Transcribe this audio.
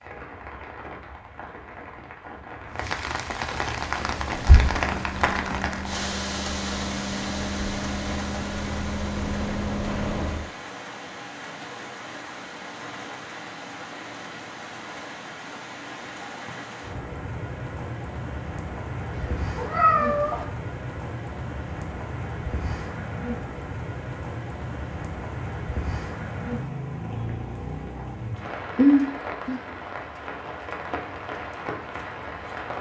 (no speech)